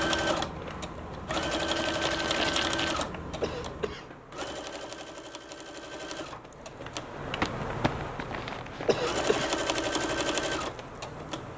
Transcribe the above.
(no speech)